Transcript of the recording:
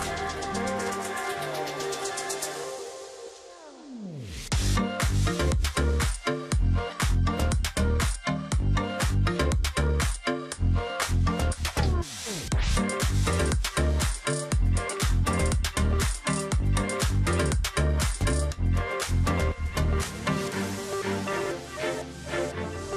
(no speech)